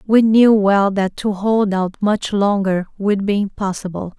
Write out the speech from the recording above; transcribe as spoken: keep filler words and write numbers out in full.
We knew well that to hold out much longer would be impossible.